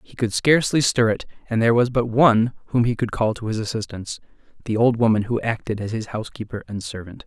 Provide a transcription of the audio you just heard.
He could scarcely stir it, and there was but one whom he could call to his assistance, the old woman who acted as his housekeeper and servant.